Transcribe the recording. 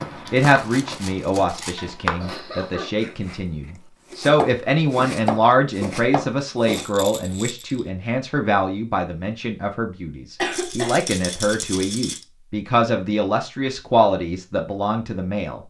It hath reached me, O auspicious king, that the sheikh continued, so if anyone enlarge in praise of a slave girl and wish to enhance her value by the mention of her beauties, he likeneth her to a youth, because of the illustrious qualities that belong to the male,